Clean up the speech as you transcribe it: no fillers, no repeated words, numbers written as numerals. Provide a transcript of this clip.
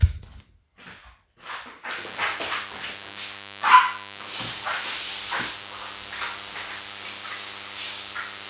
(no speech)